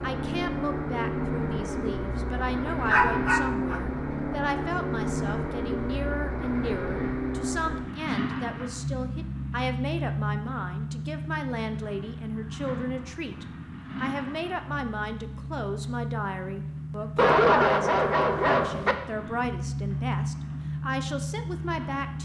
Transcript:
I can't look back through these leaves, but I know I wrote somewhere that I felt myself getting nearer and nearer to some end that was still hidden. I have made up my mind to give my landlady and her children a treat. I have made up my mind to close my diary book and eyes of their perfection at their brightest and best. I shall sit with my back